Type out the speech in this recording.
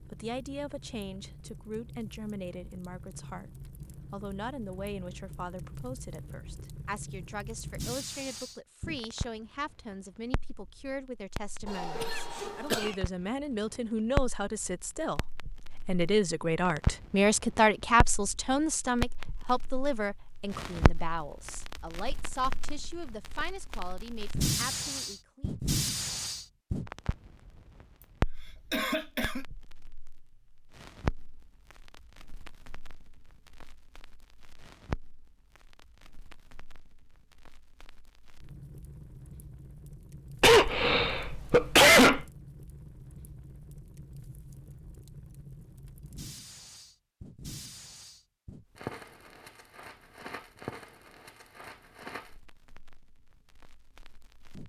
But the idea of a change took root and germinated in Margaret's heart, although not in the way in which her father proposed it at first. Ask your druggist for illustrated booklet free showing halftones of many people cured with their testimonials. I don't believe there's a man in Milton who knows how to sit still. And it is a great art. Mira's cathartic capsules tone the stomach, help the liver, and clean the bowels. A light, soft tissue of the finest quality made from absolutely clean...